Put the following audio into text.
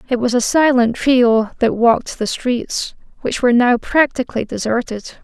It was a silent trio that walked the streets, which were now practically deserted.